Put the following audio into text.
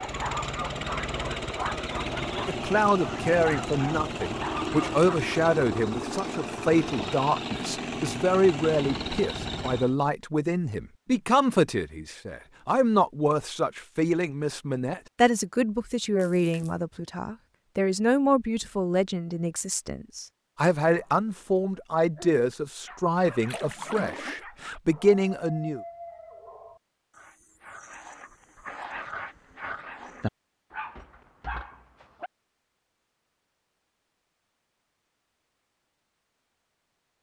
The cloud of caring for nothing, which overshadowed him with such a fatal darkness, was very rarely pierced by the light within him. "Be comforted," he said. "I am not worth such feeling, Miss Manette." That is a good book that you are reading, Mother Plutarch. There is no more beautiful legend in existence. I have had unformed ideas of striving afresh, beginning anew.